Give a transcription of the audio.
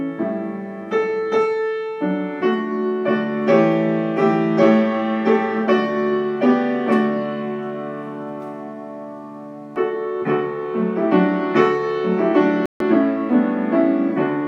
(no speech)